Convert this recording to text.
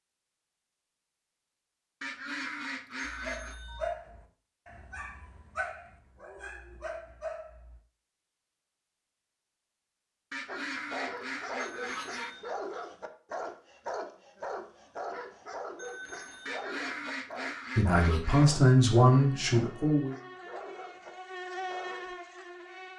In idle pastimes, one should always